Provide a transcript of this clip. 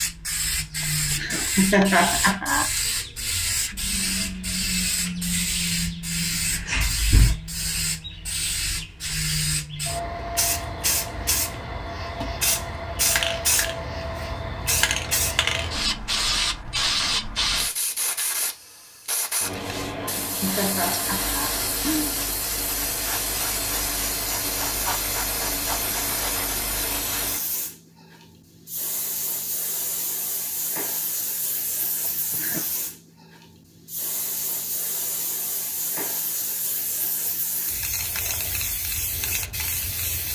(no speech)